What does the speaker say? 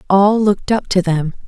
All looked up to them.